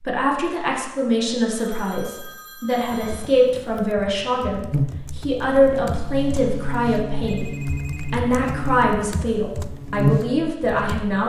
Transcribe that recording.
But after the exclamation of surprise that had escaped from Vereshchagin, he uttered a plaintive cry of pain, and that cry was fatal. I believe that I have now